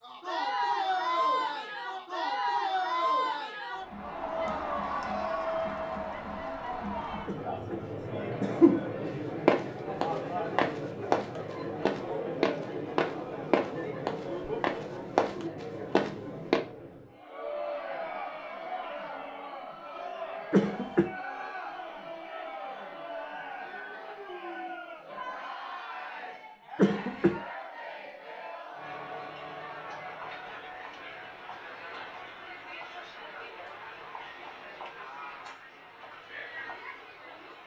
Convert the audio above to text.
(no speech)